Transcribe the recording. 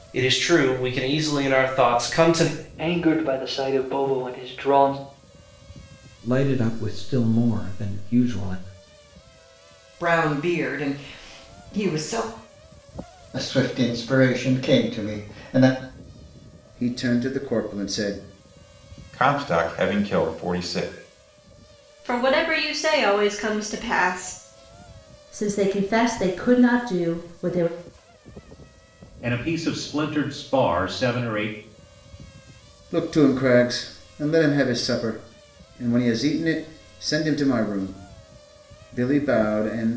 It is true, we can easily in our thoughts come to angered by the sight of Bovo and his drawn, lighted up with still more than usual brown beard, and he was so... A swift inspiration came to me, and that... He turned to the corporal and said, Comstock having killed 46. For whatever you say always comes to pass. Since they confessed they could not do what they were... And a piece of splintered spar, 7 or 8. Look to him, Craggs, and let him have his supper. And when he has eaten it, send him to my room. Billy bowed and...